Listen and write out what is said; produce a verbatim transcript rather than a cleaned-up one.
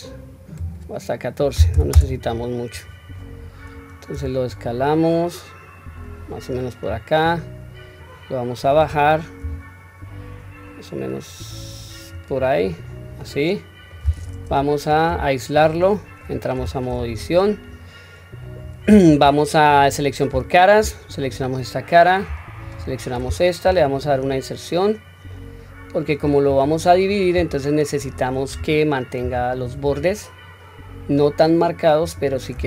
hasta catorce, no necesitamos mucho. Entonces lo escalamos más o menos por acá, lo vamos a bajar más o menos por ahí, así. Vamos a aislarlo, entramos a modo edición, vamos a selección por caras, seleccionamos esta cara, seleccionamos esta, le vamos a dar una inserción, porque como lo vamos a dividir, entonces necesitamos que mantenga los bordes no tan marcados, pero sí que